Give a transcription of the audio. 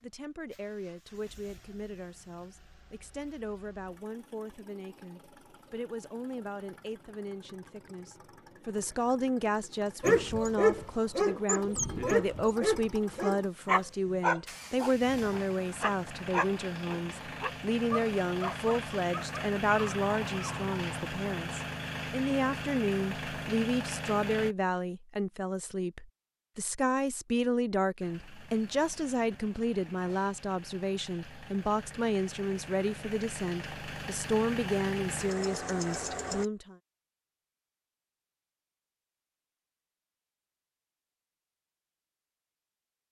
The tempered area to which we had committed ourselves extended over about 1/4 of an acre, but it was only about 1/8 of an inch in thickness, for the scalding gas jets were shorn off close to the ground by the oversweeping flood of frosty wind. They were then on their way south to their winter homes, leading their young, full-fledged, and about as large and strong as the parents. In the afternoon, we reached Strawberry Valley and fell asleep. The sky speedily darkened, and just as I had completed my last observation and boxed my instruments ready for the descent, the storm began in serious earnest. Bloom time.